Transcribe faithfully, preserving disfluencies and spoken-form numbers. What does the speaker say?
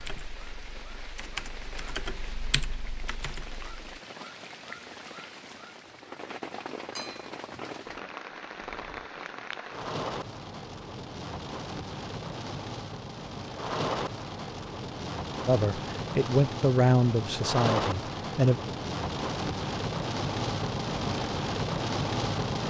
However, it went the round of society, and if